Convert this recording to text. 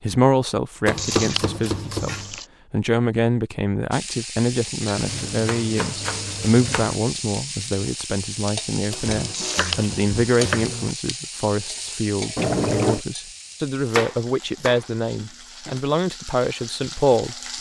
His moral self reacted against his physical self, and Jerome again became the active, energetic man of his earlier years, and moved about once more as though he had spent his life in the open air, under the invigorating influences of forests, fields, and waters. The river of which it bears the name, and belonging to the parish of St. Paul,